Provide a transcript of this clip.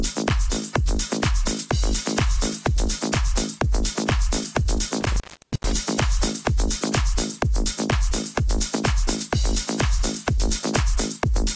(no speech)